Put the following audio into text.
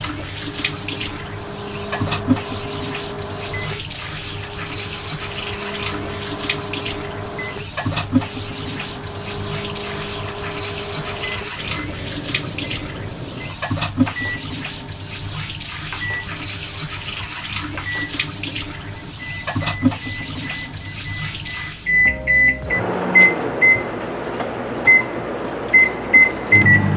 (no speech)